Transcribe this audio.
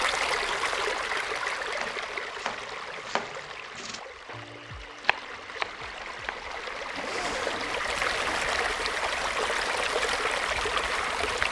(no speech)